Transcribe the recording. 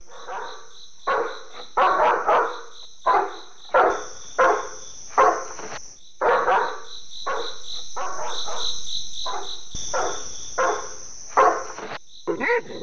(no speech)